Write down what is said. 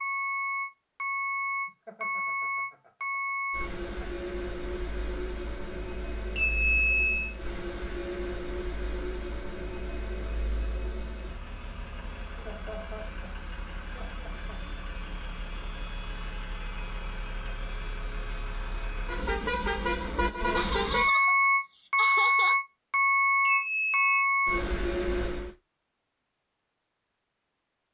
(no speech)